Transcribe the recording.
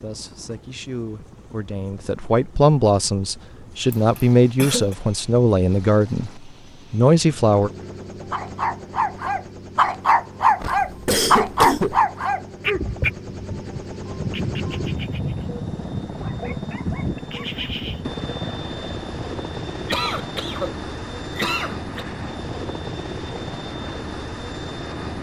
Thus, Sekishu ordained that white plum blossoms should not be made use of when snow lay in the garden. Noisy flower